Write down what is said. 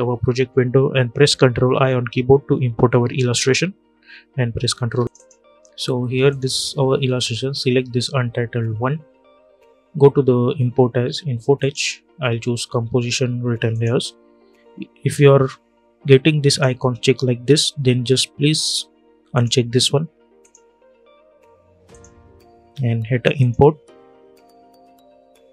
our project window and press Ctrl+I on keyboard to import our illustration, and press Ctrl. So here this our illustration. Select this untitled one. Go to the import as in footage. I'll choose composition written layers. If you are getting this icon check like this, then just please uncheck this one and hit import.